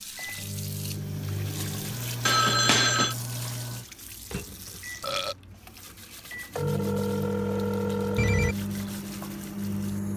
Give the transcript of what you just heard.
(no speech)